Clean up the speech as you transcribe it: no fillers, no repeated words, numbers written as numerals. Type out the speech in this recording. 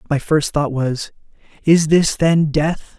My first thought was, is this then death?